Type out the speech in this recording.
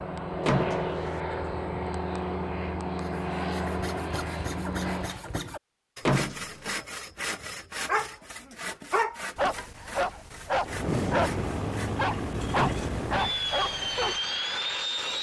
(no speech)